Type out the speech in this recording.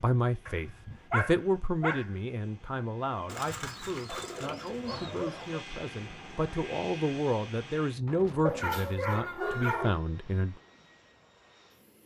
By my faith, if it were permitted me and time allowed, I could prove not only to those here present, but to all the world that there is no virtue that is not to be found in a